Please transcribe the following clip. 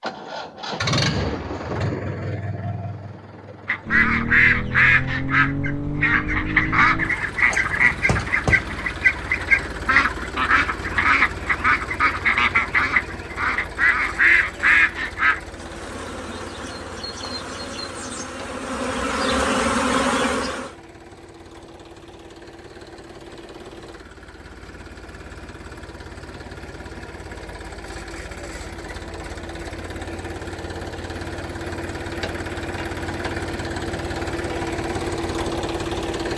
(no speech)